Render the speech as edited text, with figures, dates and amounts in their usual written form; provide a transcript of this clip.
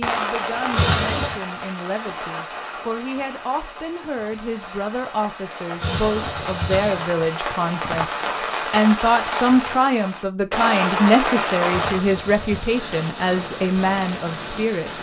He had begun to mention in levity, for he had often heard his brother officers boast of their village conquests, and thought some triumph of the kind necessary to his reputation as a man of spirit.